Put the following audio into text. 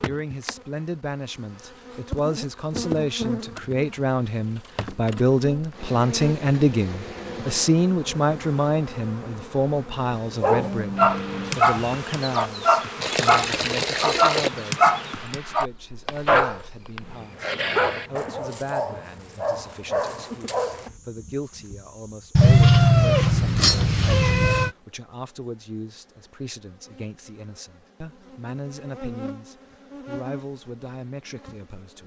During his splendid banishment, it was his consolation to create round him, by building, planting, and digging, a scene which might remind him of the formal piles of red brick, of the long canals, and of the connecticut flower beds amidst which his early life had been passed. Oates was a bad man is not a sufficient excuse, for the guilty are almost always prone to some small vices, which are afterwards used as precedents against the innocent. Manners and opinions, the rivals were diametrically opposed to